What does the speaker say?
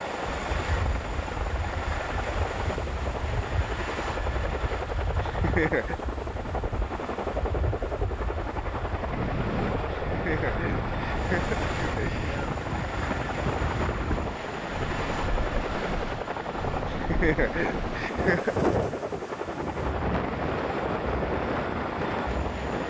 (no speech)